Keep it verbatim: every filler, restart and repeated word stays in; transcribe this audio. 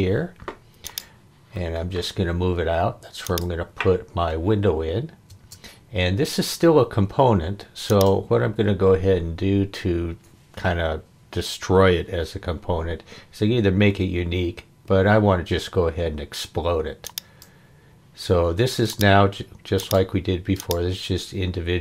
here. And I'm just going to move it out. That's where I'm going to put my window in. And this is still a component, so what I'm going to go ahead and do to kind of destroy it as a component is either make it unique, but I want to just go ahead and explode it. So this is now just like we did before. This is just individual.